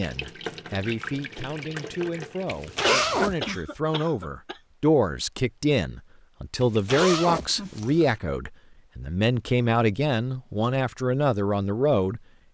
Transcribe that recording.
Heavy feet pounding to and fro, furniture thrown over, doors kicked in, until the very rocks re-echoed, and the men came out again, one after another, on the road,